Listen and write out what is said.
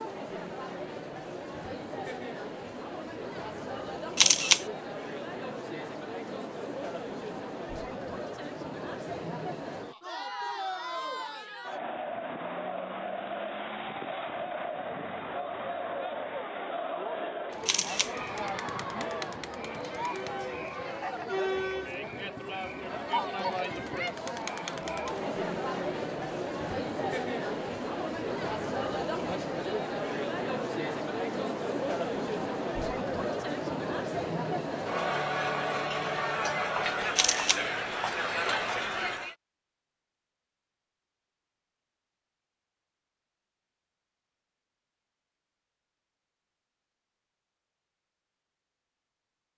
(no speech)